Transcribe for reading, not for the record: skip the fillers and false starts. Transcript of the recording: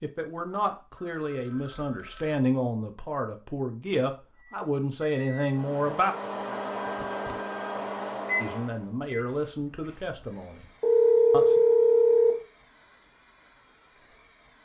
If it were not clearly a misunderstanding on the part of poor Giff, I wouldn't say anything more about it. And the mayor listened to the testimony.